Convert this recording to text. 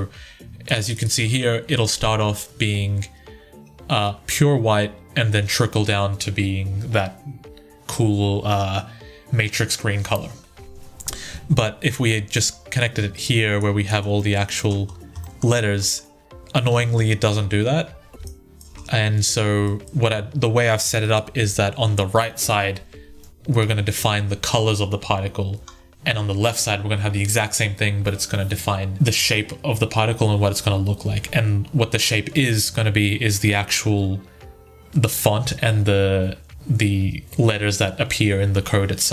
as you can see here, it'll start off being pure white and then trickle down to being that cool matrix green color. But if we had just connected it here where we have all the actual letters, annoyingly it doesn't do that. And so the way I've set it up is that on the right side we're going to define the colors of the particle, and on the left side we're going to have the exact same thing, but it's going to define the shape of the particle and what it's going to look like. And what the shape is going to be is the font and the letters that appear in the code itself.